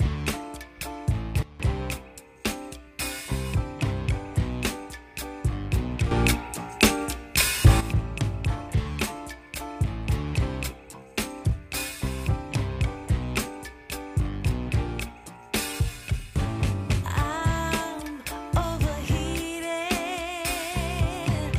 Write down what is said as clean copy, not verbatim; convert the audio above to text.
(no speech)